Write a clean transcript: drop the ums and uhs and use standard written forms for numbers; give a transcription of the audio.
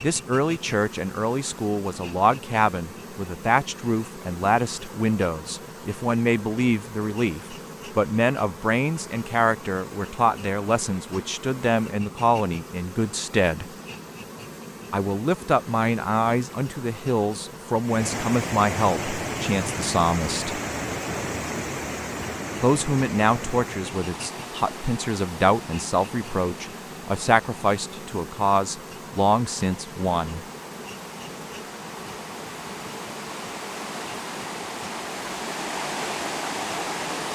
This early church and early school was a log cabin with a thatched roof and latticed windows, if one may believe the relief. But men of brains and character were taught there lessons which stood them in the colony in good stead. I will lift up mine eyes unto the hills, from whence cometh my help, chants the psalmist. Those whom it now tortures with its hot pincers of doubt and self-reproach are sacrificed to a cause long since won.